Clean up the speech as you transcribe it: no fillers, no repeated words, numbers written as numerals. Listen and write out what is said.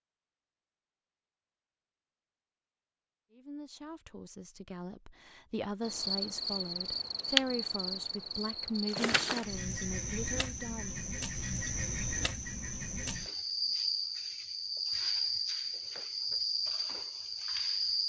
Leaving the shaft horses to gallop, the other sleighs followed, fairy forest with black moving shadows and a glitter of diamonds.